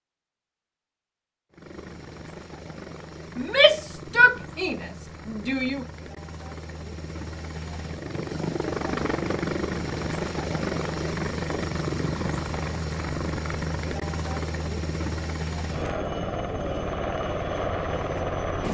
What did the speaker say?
Mr. Penis, do you...